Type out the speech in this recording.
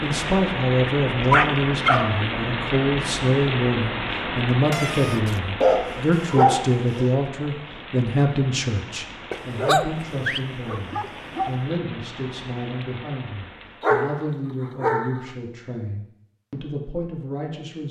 In spite, however, of normal visibility on a cold, snowy morning in the month of February, Gertrude stood at the altar in Hampton Church, and humbly trusting God, and Linda stood smiling behind her, the lovely leader of the nuptial train, to the point of righteous